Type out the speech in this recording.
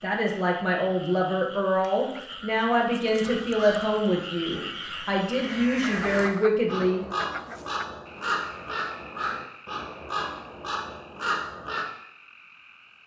That is like my old lover, Earl. Now I begin to feel at home with you. I did use you very wickedly.